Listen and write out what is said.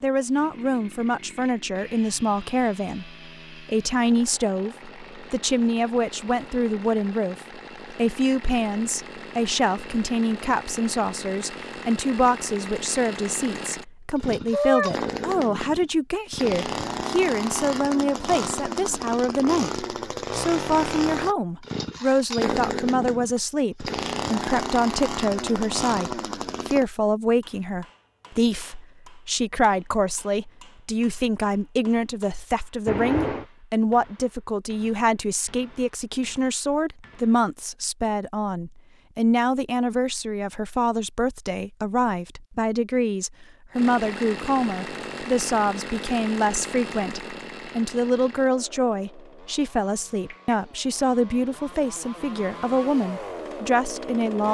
There was not room for much furniture in the small caravan. A tiny stove, the chimney of which went through the wooden roof, a few pans, a shelf containing cups and saucers, and 2 boxes which served as seats, completely filled it. "Oh, how did you get here? Here in so lonely a place at this hour of the night? So far from your home?" Rosalie thought her mother was asleep, and crept on tiptoe to her side, fearful of waking her. "Thief!" she cried coarsely. "Do you think I'm ignorant of the theft of the ring, and what difficulty you had to escape the executioner's sword?" The months sped on, and now the anniversary of her father's birthday arrived. By degrees, her mother grew calmer, the sobs became less frequent, and to the little girl's joy, she fell asleep. Up, she saw the beautiful face and figure of a woman, dressed in a long